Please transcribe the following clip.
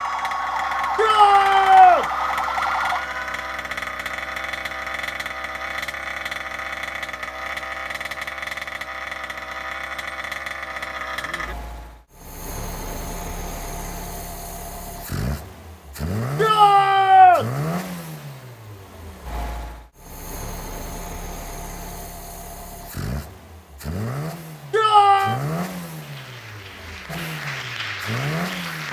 (no speech)